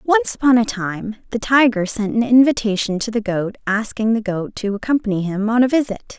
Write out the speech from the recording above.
Once upon a time, the tiger sent an invitation to the goat asking the goat to accompany him on a visit.